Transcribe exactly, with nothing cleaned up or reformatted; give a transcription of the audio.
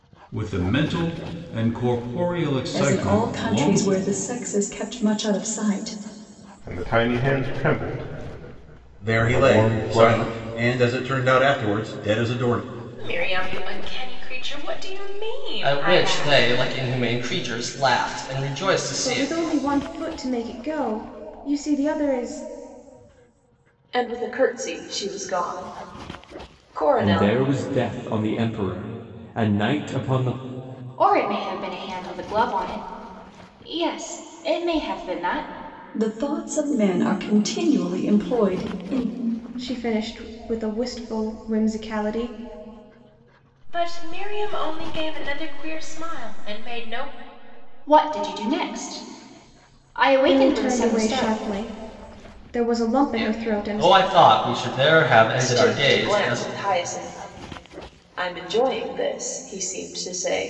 With the mental and corporeal excitement... As in all countries where the sex is kept much out of sight. And the tiny hands trembled. There he lay, silent, and as it turned out afterwards, dead as a doornail. Miriam, you uncanny creature, what do you mean? At which they, like inhumane creatures, laughed and rejoiced to see it. But with only one foot to make it go, you see the other is... And with a curtsy, she was gone. Coronel. And there was death on the Emperor, and night upon the... Or it may have been a hand with a glove on it. Yes, it may have been that. The thoughts of men are continually employed in... She finished with a wistful whimsicality. But Miriam only gave another queer smile and made no... What did you do next? I awakened to turned away sharply. There was a lump in her throat and... Oh, I thought we should there have ended our days as... with Hyacinth. I'm enjoying this, he seemed to say.